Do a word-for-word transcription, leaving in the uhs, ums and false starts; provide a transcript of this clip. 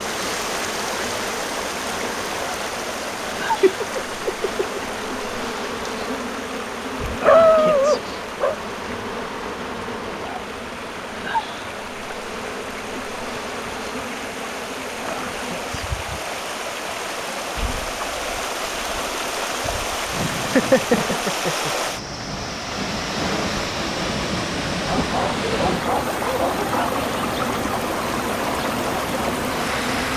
(no speech)